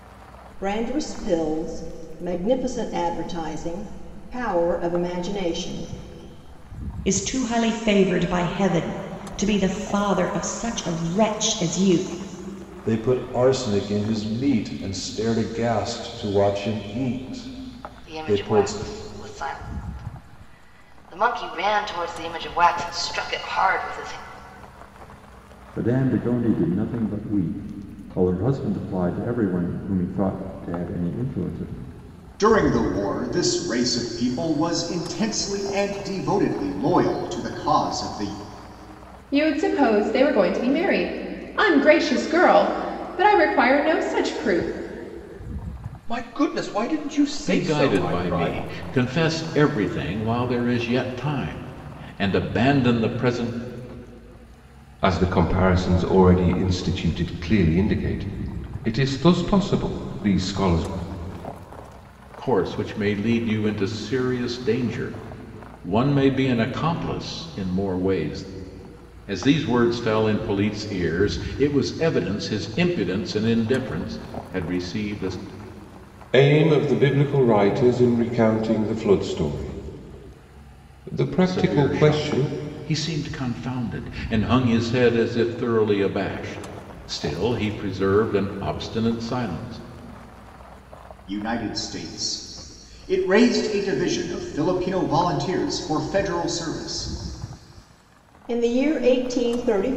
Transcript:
Brandreth's Pills, magnificent advertising, power of imagination. Is too highly favored by heaven to be the father of such a wretch as you. They put arsenic in his meat and stared aghast to watch him eat. The image of wax was silent. The monkey ran towards the image of wax and struck it hard with his hand. Madame de Gondi did nothing but weep, while her husband applied to everyone whom he thought to have any influence with him. During the war, this race of people was intensely and devotedly loyal to the cause of the... You would suppose they were going to be married. Ungracious girl, but I require no such proof. My goodness, why didn't you say so? Be guided by me. Confess everything while there is yet time, and abandon the present... As the comparisons already instituted clearly indicate, it is thus possible these scholars... course which may lead you into serious danger. One may be an accomplice in more ways. As these words fell in Polite's ears, it was evidence his impudence and indifference had received the aim of the biblical writers in recounting the flood story. The practical question... He seemed confounded, and hung his head as if thoroughly abashed. Still, he preserved an obstinate silence. United States. It raised a division of Filipino volunteers for federal service. In the year 1834,